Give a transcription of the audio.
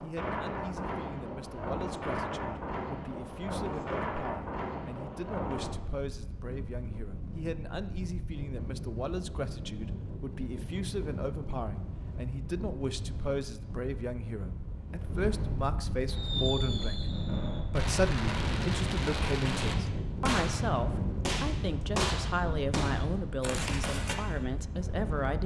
He had an uneasy feeling that Mr. Waller's gratitude would be effusive and overpowering, and he did not wish to pose as the brave young hero. He had an uneasy feeling that Mr. Waller's gratitude would be effusive and overpowering, and he did not wish to pose as the brave young hero. At first, Mark's face was bored and blank, but suddenly, an interested look came into it. For myself, I think just as highly of my own abilities and acquirements as ever I did.